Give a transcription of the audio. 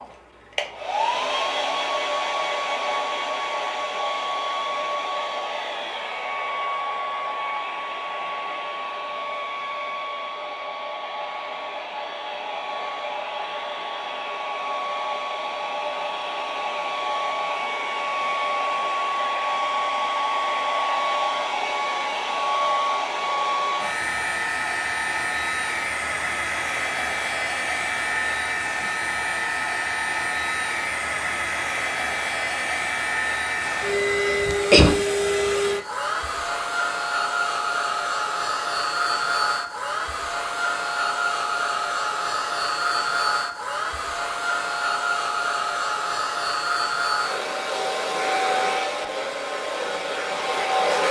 (no speech)